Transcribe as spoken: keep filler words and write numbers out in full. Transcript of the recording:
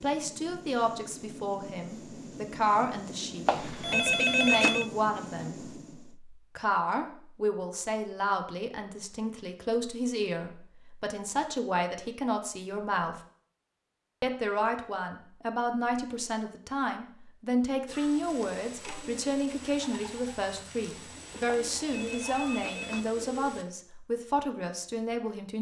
Place two of the objects before him, the car and the sheep, and speak the name of one of them. Car, we will say loudly and distinctly close to his ear, but in such a way that he cannot see your mouth. Get the right one about ninety percent of the time, then take three new words, returning occasionally to the first three. Very soon his own name and those of others, with photographs to enable him to